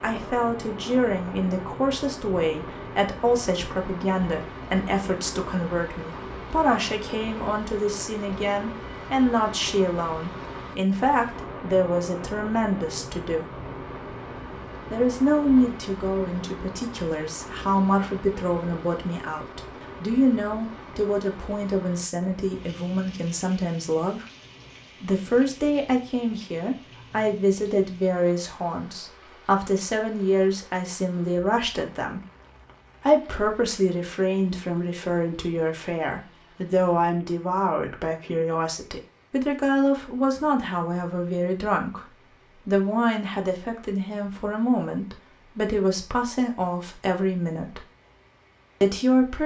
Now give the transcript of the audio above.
I fell to jeering in the coarsest way at all such propaganda and efforts to convert me. But Asha came onto the scene again, and not she alone. In fact, there was a tremendous to-do. There is no need to go into particulars how Marfa Petrovna bought me out. Do you know to what a point of insanity a woman can sometimes love? The first day I came here, I visited various haunts. After 7 years, I simply rushed at them. I purposely refrained from referring to your affair, though I am devoured by curiosity. Kudrygalov was not, however, very drunk. The wine had affected him for a moment, but it was passing off every minute. At your